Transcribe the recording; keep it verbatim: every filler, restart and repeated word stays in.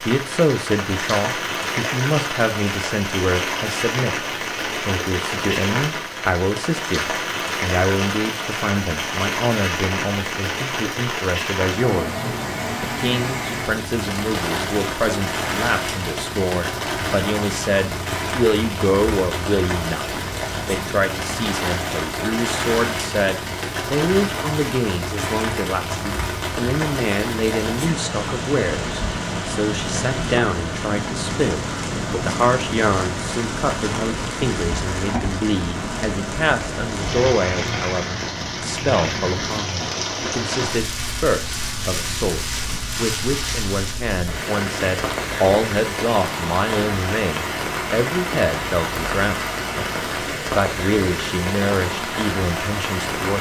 "Be it so," said Beauchamp. "If you must have me descend to earth, I submit. And if you will seek your enemy, I will assist you, and I will engage to find them, my honor being almost as deeply interested as yours." The kings, princes, and nobles who were present laughed in their scorn, but he only said, "Will you go or will you not?" They tried to seize him, but he drew his sword and said, "They live on the gains as long as they lasted." And then the man laid in a new stock of wares. So she sat down and tried to spin, but the harsh yarn soon cut her delicate fingers and made them bleed. As he passed under the doorway, however, a spell fell upon him. It consisted first of a sword, with which in one's hand one said, "All heads off, mine own remain." Every head fell to the ground. But really she nourished evil intentions toward